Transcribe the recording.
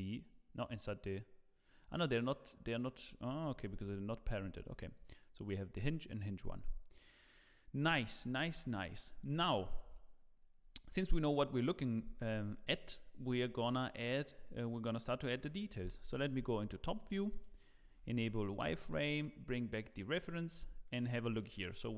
No, inside the... Oh no, they're not, oh, okay, because they're not parented. Okay, so we have the hinge and hinge 1. Nice, nice, nice. Now, since we know what we're looking at, we're gonna start to add the details. So let me go into top view, enable wireframe, bring back the reference, and have a look here. So